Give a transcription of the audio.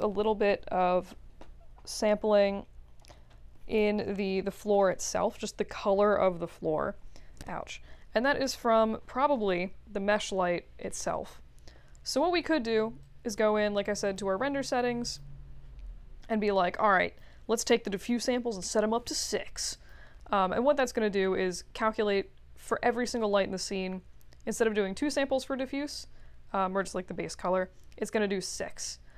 a little bit of sampling in the floor itself, just the color of the floor. Ouch. And that is from probably the mesh light itself. So what we could do is go in, like I said, to our render settings and be like, all right, let's take the diffuse samples and set them up to 6. And what that's going to do is calculate for every single light in the scene, instead of doing 2 samples for diffuse, or just like the base color, it's going to do 6.